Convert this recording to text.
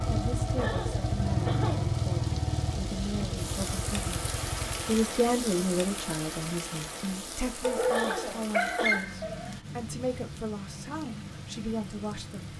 He was dandling the little child on his knee. Tephany's eyes fell on the clothes, and to make up for lost time, she began to wash them.